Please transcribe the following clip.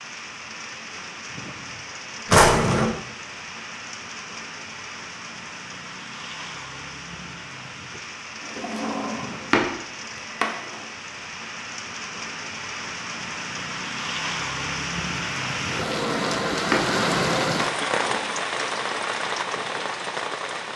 (no speech)